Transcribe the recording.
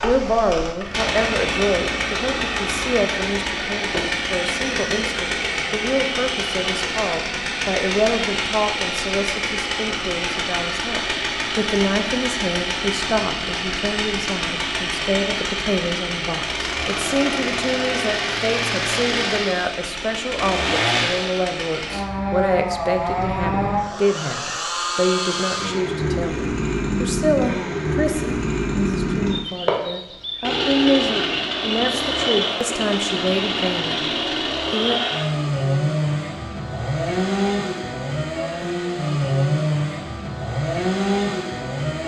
will borrow, however adroit, to help you conceal from Mr. Cambridge for a single instant the real purpose of his call by irrelevant talk and solicitous inquiries about his health. With the knife in his hand, he stopped as he turned inside and stared at the potatoes on the box. It seemed to the Toomeys that the fates had singled them out as special objects for their malevolence. What I expected to happen did happen, though you did not choose to tell me. Priscilla, Prissy, Mrs. Toomey thought it good. I've been miserable, and that's the truth. This time she waited vainly. He went.